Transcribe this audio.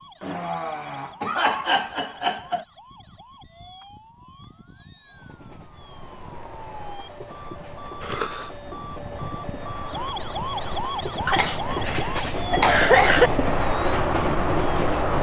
(no speech)